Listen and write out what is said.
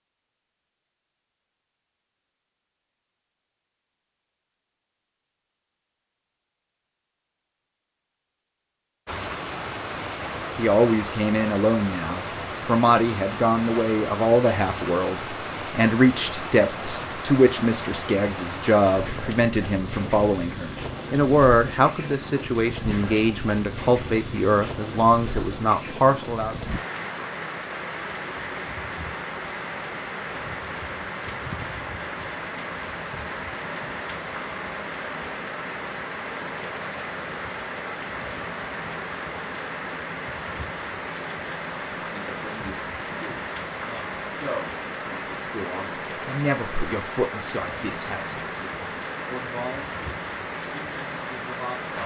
He always came in alone now, for Madi had gone the way of all the half-world, and reached depths to which Mr. Skaggs's job prevented him from following her. In a word, how could this situation engage men to cultivate the earth as long as it was not parceled out? Never put your foot inside this house.